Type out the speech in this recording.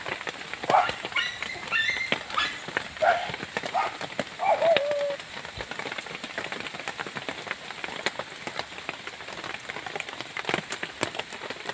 (no speech)